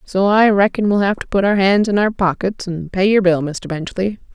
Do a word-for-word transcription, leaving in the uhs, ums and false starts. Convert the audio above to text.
So I reckon we'll have to put our hands in our pockets and pay your bill, Mister Benchley.